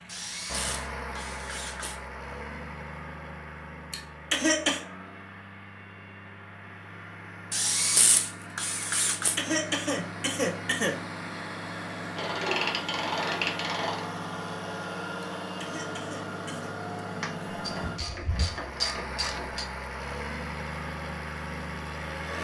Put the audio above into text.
(no speech)